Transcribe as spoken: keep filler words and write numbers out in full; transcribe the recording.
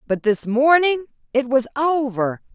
But this morning, it was over.